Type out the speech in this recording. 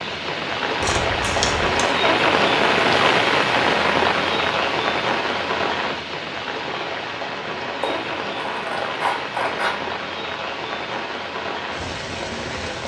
(no speech)